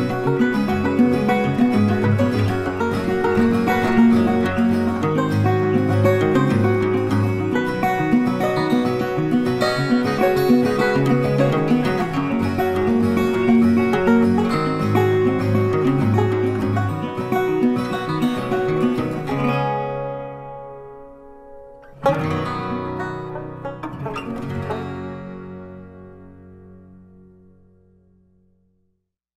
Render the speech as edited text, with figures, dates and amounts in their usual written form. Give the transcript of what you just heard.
(no speech)